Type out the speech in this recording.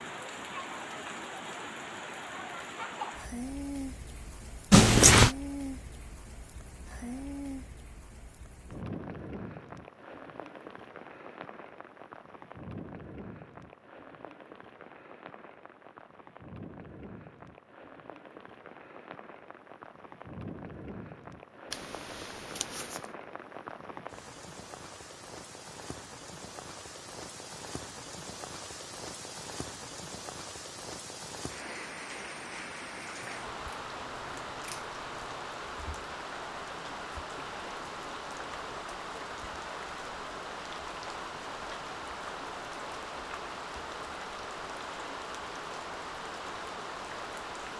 (no speech)